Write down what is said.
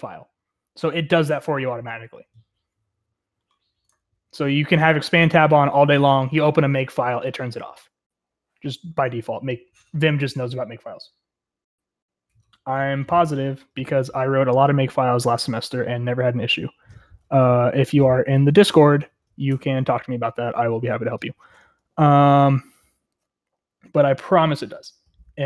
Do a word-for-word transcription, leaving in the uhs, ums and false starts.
file. So it does that for you automatically. So you can have expand tab on all day long. You open a make file, it turns it off. Just by default, make Vim just knows about make files. I'm positive because I wrote a lot of make files last semester and never had an issue. Uh, if you are in the Discord, you can talk to me about that. I will be happy to help you. Um, but I promise it does.